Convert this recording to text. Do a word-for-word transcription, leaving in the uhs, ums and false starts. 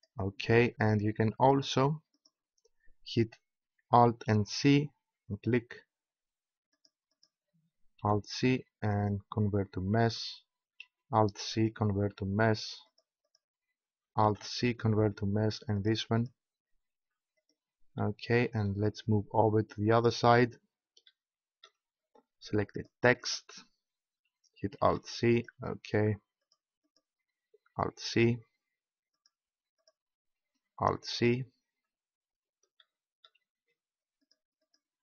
Okay, and you can also hit Alt and C and click Alt C and convert to mesh, Alt C, convert to mesh, Alt C, convert to mesh, and this one. Okay, and let's move over to the other side. Select the text, hit Alt C, okay, Alt C, Alt C,